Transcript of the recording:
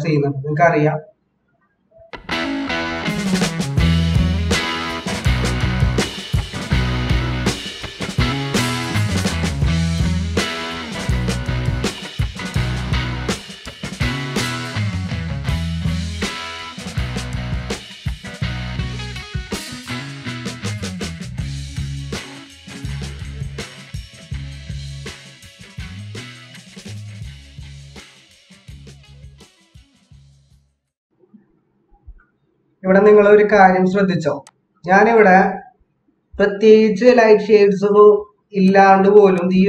ചെയ്യുന്നത് നിങ്ങൾക്കറിയാം. ഇവിടെ നിങ്ങൾ ഒരു കാര്യം ശ്രദ്ധിച്ചോ, ഞാനിവിടെ പ്രത്യേകിച്ച് ലൈറ്റ് ഷെയ്ഡ്സ് ഇല്ലാണ്ട് പോലും ഈ